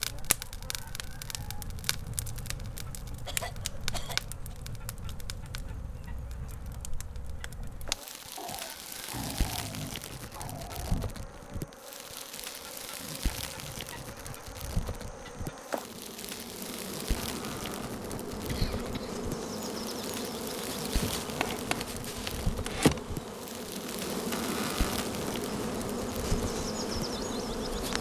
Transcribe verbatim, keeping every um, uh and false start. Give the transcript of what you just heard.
(no speech)